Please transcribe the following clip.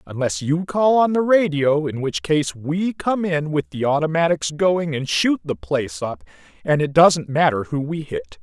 Unless you call on the radio, in which case we come in with the automatics going and shoot the place up, and it doesn't matter who we hit.